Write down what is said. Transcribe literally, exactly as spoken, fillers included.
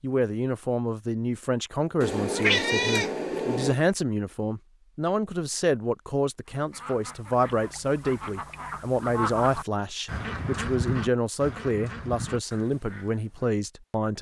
You wear the uniform of the new French conquerors, monsieur, said he. It is a handsome uniform. No one could have said what caused the Count's voice to vibrate so deeply, and what made his eye flash, which was in general so clear, lustrous and limpid when he pleased.